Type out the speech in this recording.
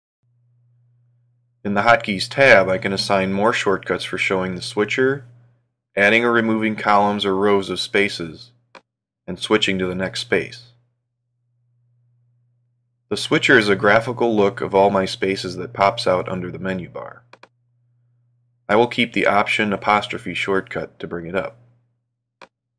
In the Hotkeys tab, I can assign more shortcuts for showing the switcher, adding or removing columns or rows of spaces, and switching to the next space. The switcher is a graphical look of all my spaces that pops out under the menu bar. I will keep the Option ' shortcut to bring it up.